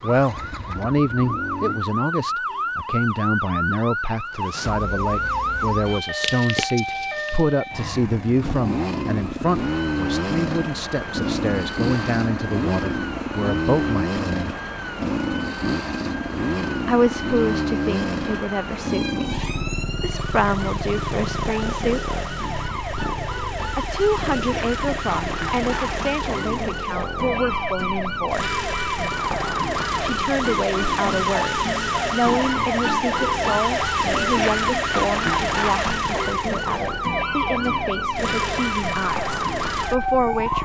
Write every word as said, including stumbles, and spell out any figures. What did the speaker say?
Well, one evening, it was in August, I came down by a narrow path to the side of a lake where there was a stone seat put up to see the view from, and in front was three wooden steps of stairs going down into the water where a boat might come in. I was foolish to think it would ever suit me. This brown will do for a spring suit. A two hundred acre plot and a substantial bank account were worth going in for. She turned away without a word, knowing in her secret soul that her youngest born was lost to take her out, in the face with accusing eyes, before which